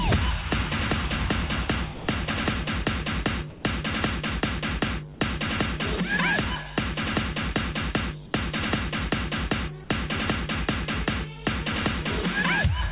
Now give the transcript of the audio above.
(no speech)